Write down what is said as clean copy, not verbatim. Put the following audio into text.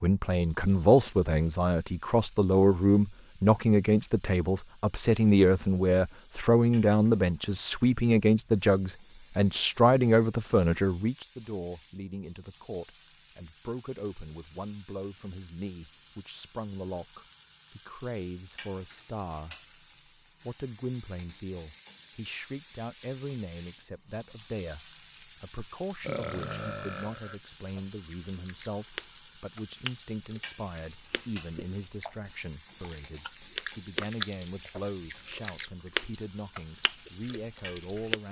Gwynplaine, convulsed with anxiety, crossed the lower room, knocking against the tables, upsetting the earthenware, throwing down the benches, sweeping against the jugs, and striding over the furniture, reached the door leading into the court, and broke it open with one blow from his knee, which sprung the lock. He craves for a star. What did Gwynplaine feel? He shrieked out every name except that of Dea, a precaution of which he could not have explained the reason himself, but which instinct inspired, even in his distraction, paraded. He began again with blows, shouts, and repeated knockings, re-echoed all around